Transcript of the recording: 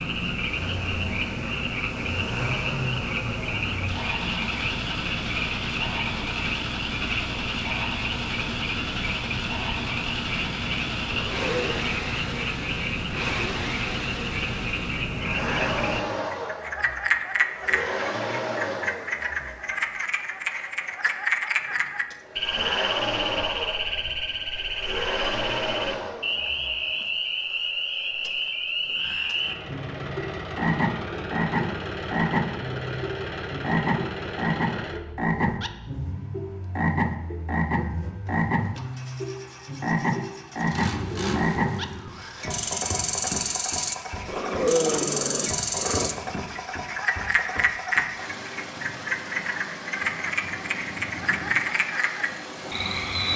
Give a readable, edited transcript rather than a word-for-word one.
(no speech)